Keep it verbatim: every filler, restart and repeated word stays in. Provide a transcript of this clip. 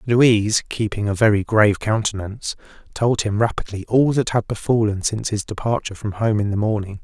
Louise, keeping a very grave countenance, told him rapidly all that had befallen since his departure from home in the morning.